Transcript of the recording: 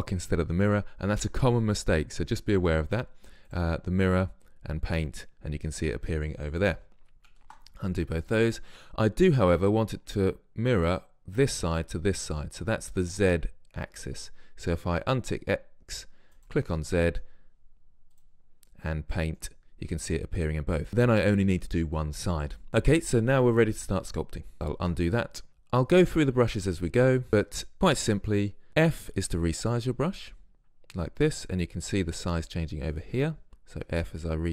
instead of the mirror, and that's a common mistake, so just be aware of that. The mirror and paint, and you can see it appearing over there. Undo both those. I do, however, want it to mirror this side to this side, so that's the Z axis. So if I untick X, click on Z and paint, you can see it appearing in both. Then I only need to do one side. Okay, so now we're ready to start sculpting. I'll undo that. I'll go through the brushes as we go, but quite simply, F is to resize your brush like this, and you can see the size changing over here. So F as I